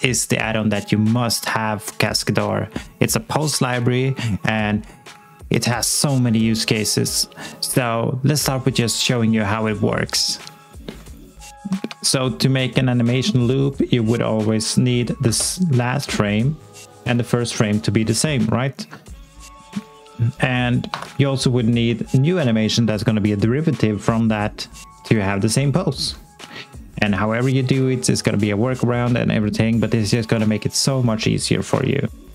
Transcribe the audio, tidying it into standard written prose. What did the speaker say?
is the add-on that you must have for Cascador. It's a Pulse library and it has so many use cases. So let's start with just showing you how it works. So to make an animation loop, you would always need this last frame and the first frame to be the same, right? And you also would need a new animation that's going to be a derivative from that to have the same pose. And however you do it, it's going to be a workaround and everything, but it's just going to make it so much easier for you.